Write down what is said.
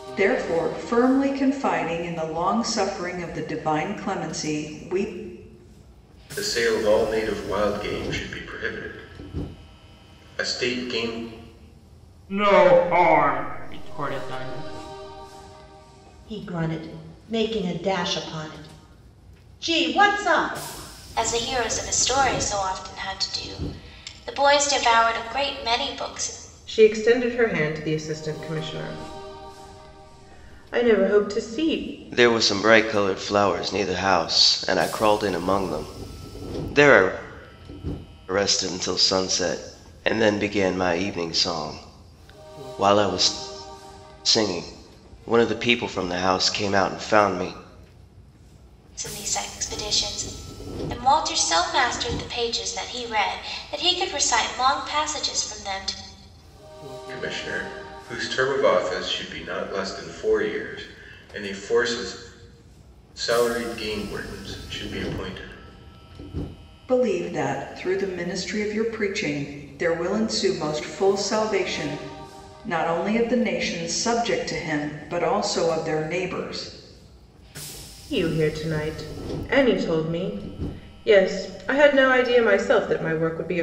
Therefore, firmly confiding in the long-suffering of the divine clemency, the sale of all native wild game should be prohibited. A state game... No harm, retorted Diamond. He grunted, making a dash upon it. Gee, what's up? As the heroes of a story so often had to do, the boys devoured a great many books. She extended her hand to the assistant commissioner. I never hoped to see. There were some bright-colored flowers near the house, and I crawled in among them. There I rested until sunset, and then began my evening song. While I was singing, one of the people from the house came out and found me. In these expeditions, and Walter so mastered the pages that he read that he could recite long passages from them to Commissioner, whose term of office should be not less than 4 years, and a force of salaried game wardens should be appointed. Believe that, through the ministry of your preaching, there will ensue most full salvation, not only of the nations subject to him, but also of their neighbors. You here tonight. Annie told me. Yes, I had no idea myself that my work would be